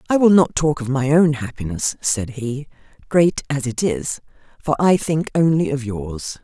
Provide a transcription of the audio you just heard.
"I will not talk of my own happiness," said he, "great as it is, for I think only of yours.